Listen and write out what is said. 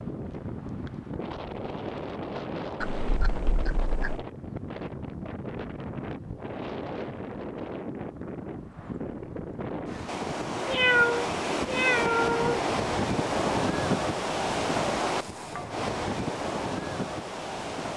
(no speech)